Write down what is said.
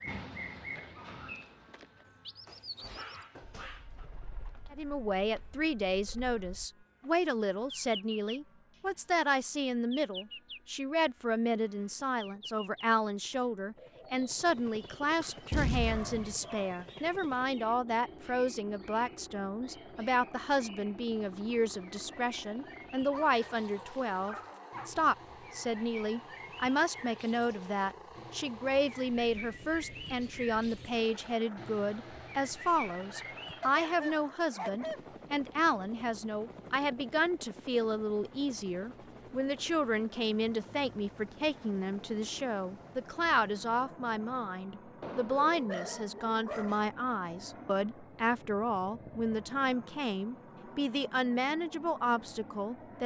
Get him away at 3 days' notice. Wait a little, said Neely. What's that I see in the middle? She read for a minute in silence over Alan's shoulder and suddenly clasped her hands in despair. Never mind all that prosing of Blackstone's about the husband being of years of discretion and the wife under 12. Stop, said Neely. I must make a note of that. She gravely made her first entry on the page headed good as follows. I have no husband, and Alan has no... I had begun to feel a little easier when the children came in to thank me for taking them to the show. The cloud is off my mind. The blindness has gone from my eyes. Would, after all, when the time came, be the unmanageable obstacle that